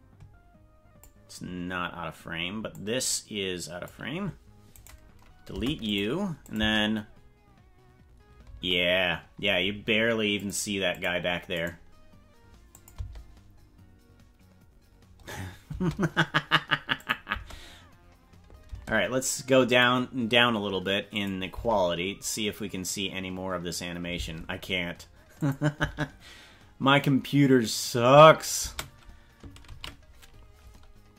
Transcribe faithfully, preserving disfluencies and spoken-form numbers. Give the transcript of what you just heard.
It's not out of frame, but this is out of frame. Delete you, and then... Yeah, yeah, you barely even see that guy back there. Alright, let's go down down a little bit in the quality, see if we can see any more of this animation. I can't. My computer sucks.